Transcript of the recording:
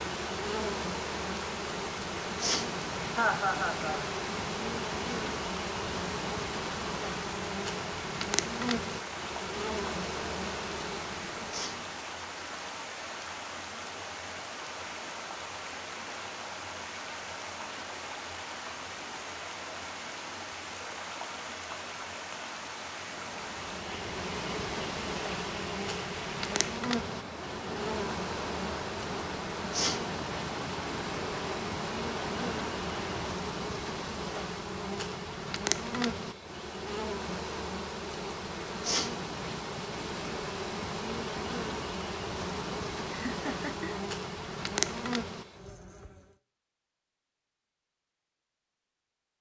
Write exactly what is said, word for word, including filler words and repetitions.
Ha ha ha ha.